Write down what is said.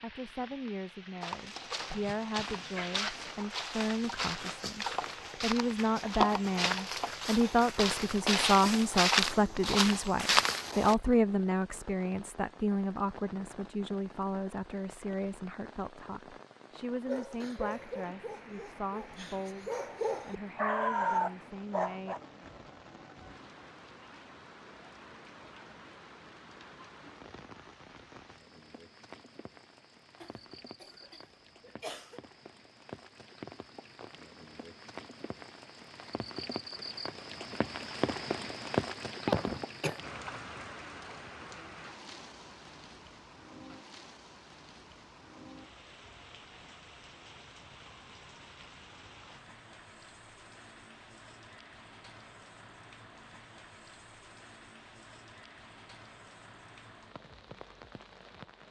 After 7 years of marriage, Pierre had the joyous and firm consciousness that he was not a bad man, and he felt this because he saw himself reflected in his wife. They all three of them now experienced that feeling of awkwardness which usually follows after a serious and heartfelt talk. She was in the same black dress, with soft folds, and her hair was done the same way.